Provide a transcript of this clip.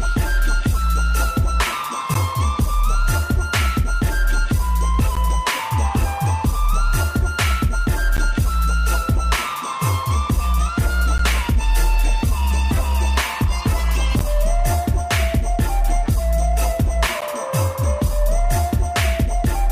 (no speech)